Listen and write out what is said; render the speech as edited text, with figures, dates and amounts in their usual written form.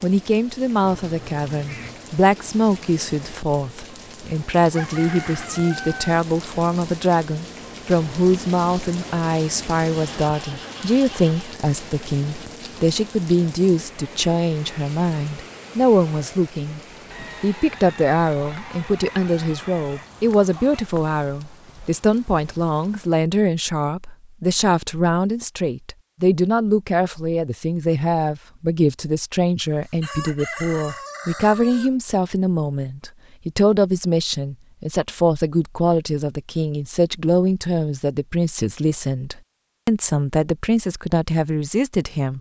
When he came to the mouth of the cavern, black smoke issued forth, and presently he perceived the terrible form of a Dragon, from whose mouth and eyes fire was darting. "Do you think," asked the King, "that she could be induced to change her mind?" No one was looking. He picked up the arrow and put it under his robe. It was a beautiful arrow, the stone point long, slender, and sharp, the shaft round and straight. They do not look carefully at the things they have, but give to the stranger and pity the poor. Recovering himself in a moment, he told of his mission and set forth the good qualities of the King in such glowing terms that the Princess listened. "So handsome that the Princess could not have resisted him.